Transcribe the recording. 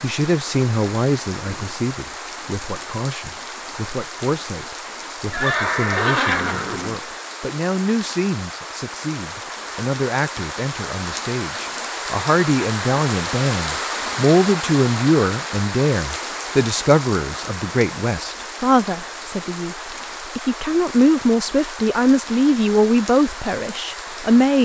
He should have seen how wisely I proceeded, with what caution, with what foresight, with what dissimulation I went to work. But now new scenes succeed, and other actors enter on the stage, a hardy and valiant band, molded to endure and dare, the discoverers of the great West. "Father," said the youth, "if you cannot move more swiftly, I must leave you, or we both perish. Amain!